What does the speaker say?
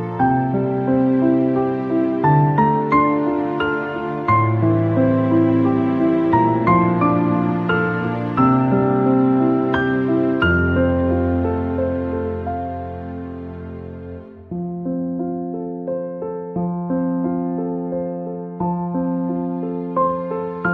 (no speech)